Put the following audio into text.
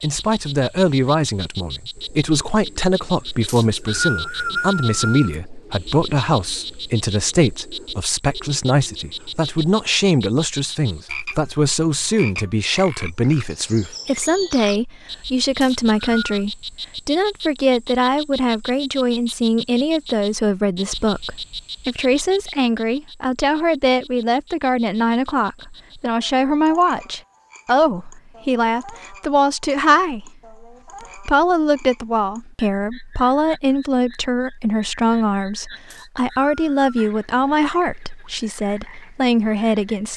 In spite of their early rising that morning, it was quite 10 o'clock before Miss Priscilla and Miss Amelia had brought the house into the state of speckless nicety that would not shame the lustrous things that were so soon to be sheltered beneath its roof. If some day you should come to my country, do not forget that I would have great joy in seeing any of those who have read this book. If Teresa's angry, I'll tell her that we left the garden at 9 o'clock. Then I'll show her my watch. Oh, he laughed, the wall's too high. Paula looked at the wall. Here, Paula enveloped her in her strong arms. I already love you with all my heart, she said, laying her head against